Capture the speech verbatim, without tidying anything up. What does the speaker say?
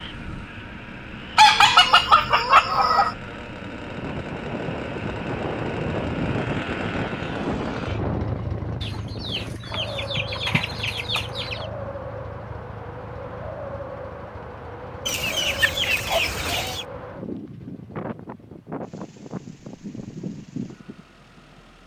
(no speech)